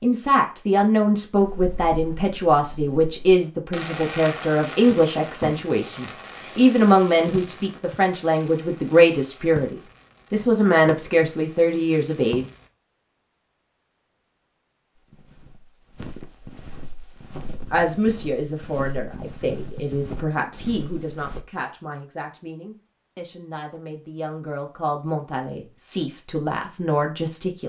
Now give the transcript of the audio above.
In fact, the unknown spoke with that impetuosity which is the principal character of English accentuation, even among men who speak the French language with the greatest purity. This was a man of scarcely 30 years of age. As Monsieur is a foreigner, I say, it is perhaps he who does not catch my exact meaning. Neither made the young girl called Montalais cease to laugh nor gesticulate.